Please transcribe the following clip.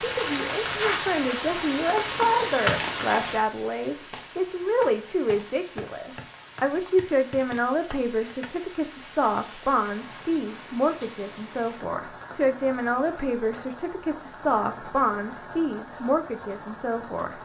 You're trying to get me a father, laughed Adelaide. It's really too ridiculous. I wish you could examine all the papers, certificates of stock, bonds, deeds, mortgages, and so forth. To examine all the papers, certificates of stock, bonds, deeds, mortgages, and so forth.